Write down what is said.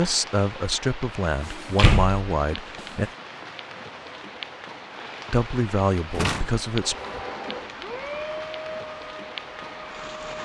consists of a strip of land 1 mile wide and doubly valuable because of its